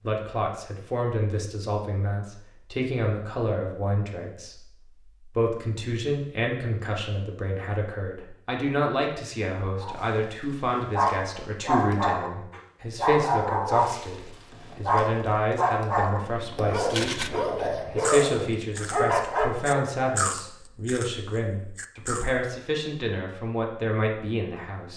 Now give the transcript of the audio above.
Blood clots had formed in this dissolving mass, taking on the color of wine dregs. Both contusion and concussion of the brain had occurred. I do not like to see a host either too fond of his guest or too rude to him. His face looked exhausted. His reddened eyes hadn't been refreshed by sleep. His facial features expressed profound sadness, real chagrin, to prepare a sufficient dinner from what there might be in the house.